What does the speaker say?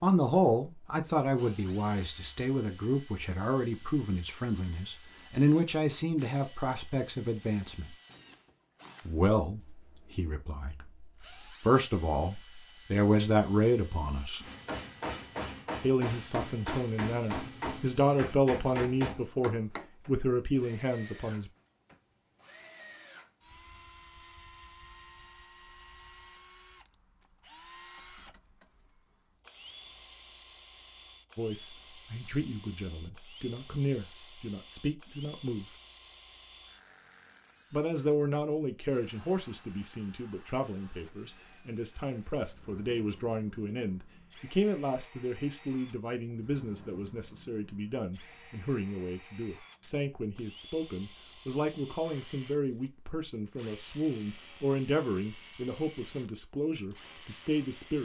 On the whole, I thought I would be wise to stay with a group which had already proven its friendliness, and in which I seemed to have prospects of advancement. "Well," he replied, "first of all, there was that raid upon us." Hailing his softened tone and manner, his daughter fell upon her knees before him, with her appealing hands upon his. Voice, "I entreat you, good gentlemen, do not come near us, do not speak, do not move." But as there were not only carriage and horses to be seen to, but travelling papers, and as time pressed, for the day was drawing to an end, it came at last to their hastily dividing the business that was necessary to be done, and hurrying away to do it. Sank when he had spoken, was like recalling some very weak person from a swoon, or endeavouring, in the hope of some disclosure, to stay the spirit